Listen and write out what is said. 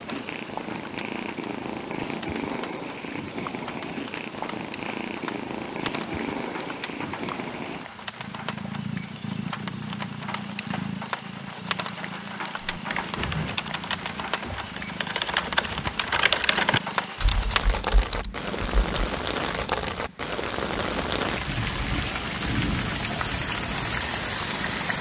(no speech)